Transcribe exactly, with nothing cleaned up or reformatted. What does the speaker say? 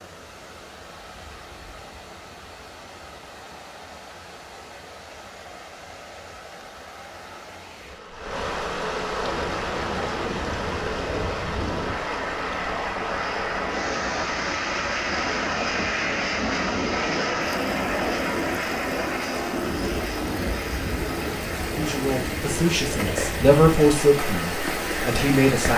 Facetiousness never forsook him, and he made a sacrifice.